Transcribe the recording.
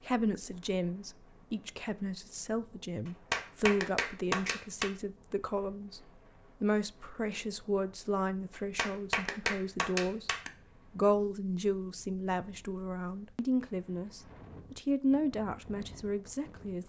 cabinets of gems, each cabinet itself a gem, filled up with the intricacies of the columns. The most precious woods line the thresholds and compose the doors. Gold and jewels seemed lavished all around. Painting cleverness, but he had no doubt matters were exactly as